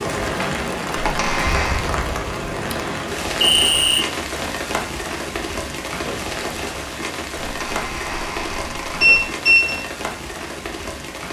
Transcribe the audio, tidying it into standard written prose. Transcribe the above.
(no speech)